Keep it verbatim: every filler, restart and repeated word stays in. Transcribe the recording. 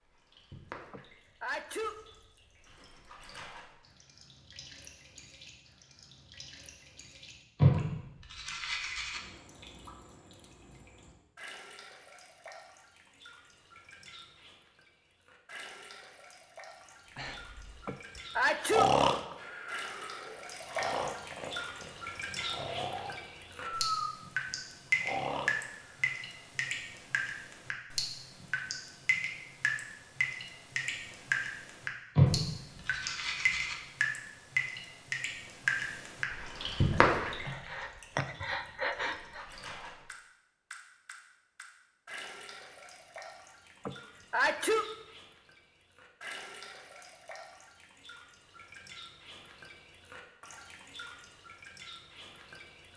Achoo! Achoo! Achoo!